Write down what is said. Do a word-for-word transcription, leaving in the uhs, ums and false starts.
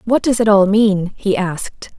What does it all mean? He asked.